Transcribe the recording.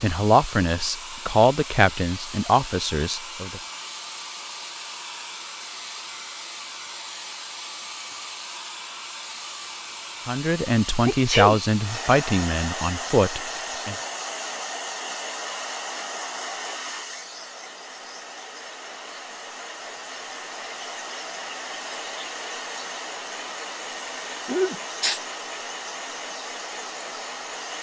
And Holofernes called the captains and officers of the 120,000 fighting men on foot and